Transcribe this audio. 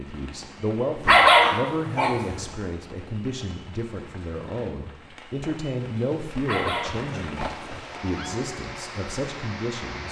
The wealthy, never having experienced a condition different from their own, entertain no fear of changing it. The existence of such conditions